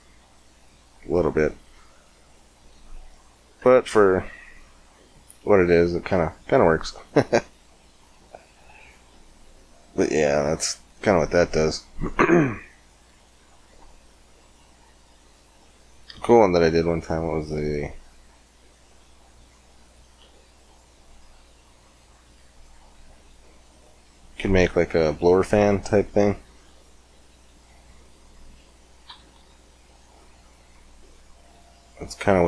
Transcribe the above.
a little bit. But for what it is, it kind of works. But yeah, that's kind of what that does. Cool one that I did one time was the you can make like a blower fan type thing. That's kind of